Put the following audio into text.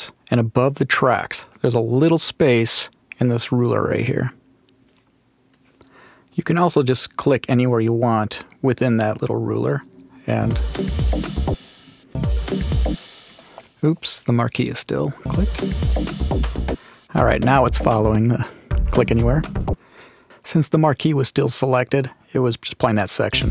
and above the tracks, there's a little space in this ruler right here. You can also just click anywhere you want within that little ruler, and oops, the marquee is still clicked. All right, now it's following the click anywhere. Since the marquee was still selected, it was just playing that section.